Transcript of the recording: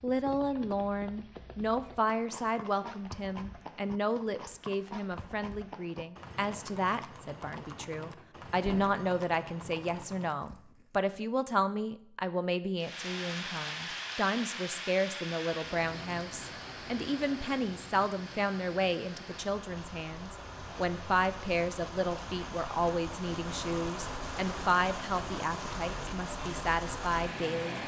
Little and lorn, no fireside welcomed him, and no lips gave him a friendly greeting. "As to that," said Barnaby True, "I do not know that I can say yes or no, but if you will tell me, I will maybe answer you in kind." Dimes were scarce in the little brown house, and even pennies seldom found their way into the children's hands, when 5 pairs of little feet were always needing shoes, and 5 healthy appetites must be satisfied daily.